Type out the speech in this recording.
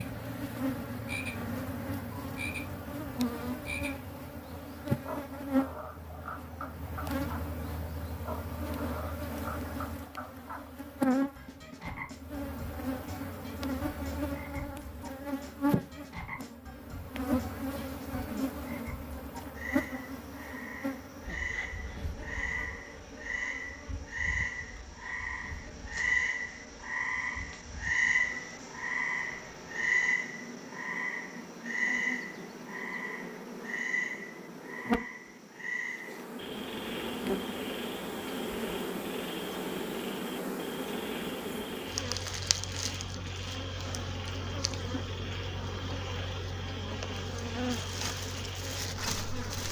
(no speech)